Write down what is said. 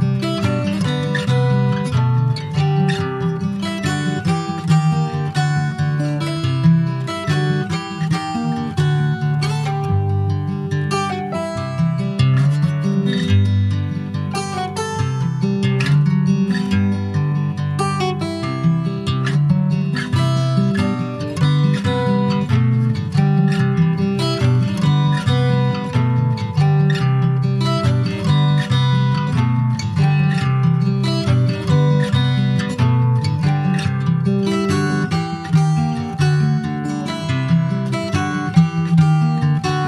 (no speech)